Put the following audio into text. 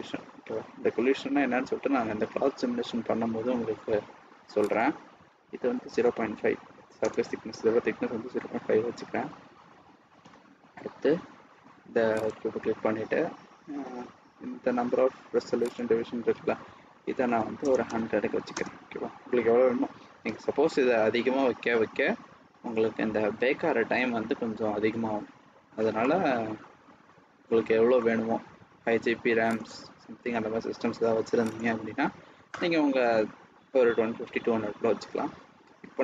Collision. ஓகேவா, இந்த கொலிஷன்னா என்னன்னு சொல்லிட்டு நான் இந்த கிளாத் சிமுலேஷன் பண்ணும்போது உங்களுக்கு சொல்கிறேன். இது வந்து 0.5 சர்ஃபேஸ் திக்னஸ், இதோட திக்னஸ் வந்து 0.5 வச்சுக்கிறேன். அடுத்து இந்த க்யூபை கிளிக் பண்ணிவிட்டு இந்த நம்பர் ஆஃப் ரெசல்யூஷன் டிவிஷன் இருக்குல்ல, இதை நான் வந்து ஒரு 100க்கு வச்சுக்கிறேன். ஓகேவா, உங்களுக்கு எவ்வளோ வேணுமோ நீங்கள் சப்போஸ் இதை அதிகமாக வைக்க உங்களுக்கு இந்த பேக்கார டைம் வந்து கொஞ்சம் அதிகமாகும். அதனால் உங்களுக்கு எவ்வளோ வேணுமோ 5 GB ரேம்ஸ் சம்திங் அந்த மாதிரி சிஸ்டம்ஸ் ஏதாவது வச்சுருந்தீங்க அப்படின்னா நீங்கள் உங்கள் ஒரு 150-200 கூட வச்சுக்கலாம்.